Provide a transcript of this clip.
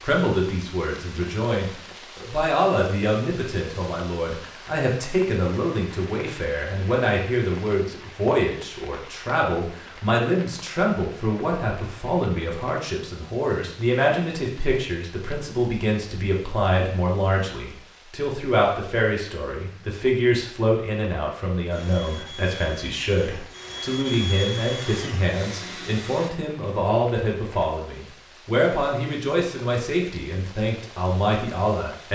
trembled at these words and rejoined, "By Allah the Omnipotent, O my lord, I have taken a loathing to wayfare, and when I hear the words voyage or travel, my limbs tremble for what hath befallen me of hardships and horrors." The imaginative pictures, the principle begins to be applied more largely, till throughout the fairy story, the figures float in and out from the unknown, as fancies should, saluting him and kissing hands, informed him of all that had befallen me. Whereupon he rejoiced in my safety, and thanked Almighty Allah,